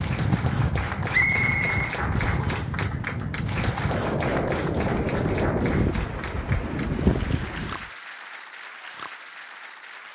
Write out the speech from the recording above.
(no speech)